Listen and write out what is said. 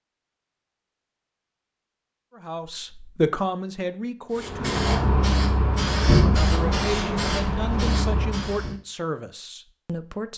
House, the Commons had recourse to on other occasions, but none with such important service.